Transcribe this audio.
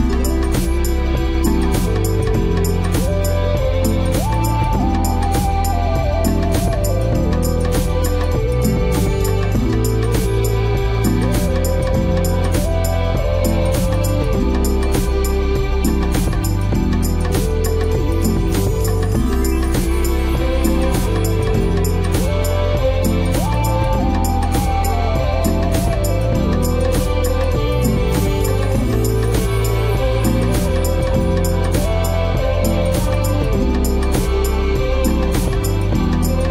(no speech)